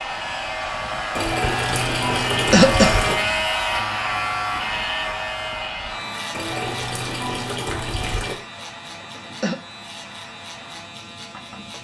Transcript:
(no speech)